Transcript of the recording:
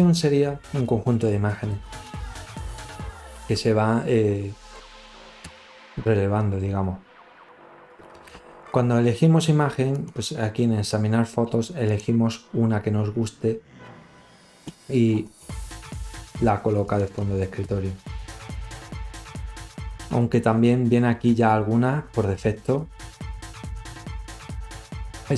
sería un conjunto de imágenes que se va relevando, digamos. Cuando elegimos imagen, pues aquí en examinar fotos elegimos una que nos guste y la coloca de fondo de escritorio. Aunque también viene aquí ya alguna por defecto.